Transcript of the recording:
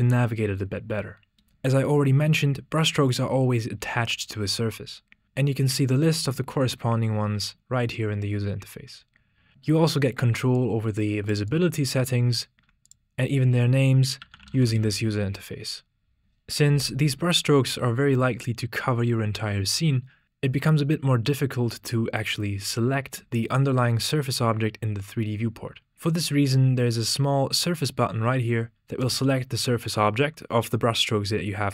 to navigate it a bit better. As I already mentioned, brushstrokes are always attached to a surface, and you can see the list of the corresponding ones right here in the user interface. You also get control over the visibility settings and even their names using this user interface. Since these brushstrokes are very likely to cover your entire scene, it becomes a bit more difficult to actually select the underlying surface object in the 3D viewport. For this reason, there's a small surface button right here that will select the surface object of the brushstrokes that you have